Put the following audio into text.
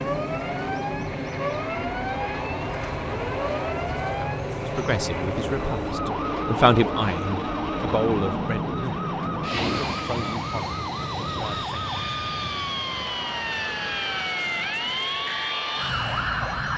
He was progressing with his repast and found him eyeing the bowl of bread and milk and a little frozen porridge with a dried finger.